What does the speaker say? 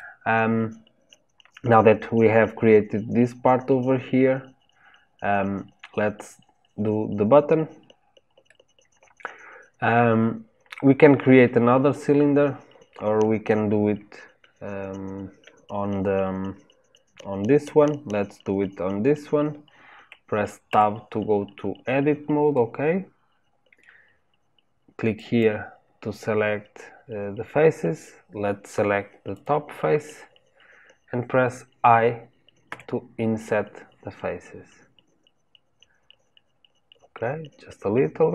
Now that we have created this part over here, let's do the button. We can create another cylinder, or we can do it on this one. Let's do it on this one. Press tab to go to edit mode. Okay, click here to select the faces. Let's select the top face and press I to inset the faces. Okay, just a little.